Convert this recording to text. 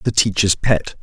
The Teacher's Pet.